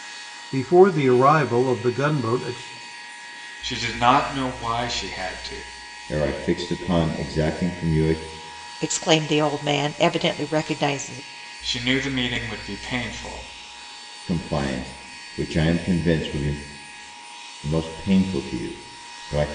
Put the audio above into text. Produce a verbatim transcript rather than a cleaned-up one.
before the arrival of the gunboat. She did not know why she had to. Ere I fixed upon exacting from you, exclaimed the old man, evidently recognizing it. She knew the meeting would be painful. Compliance, which I am convinced will be most painful to you.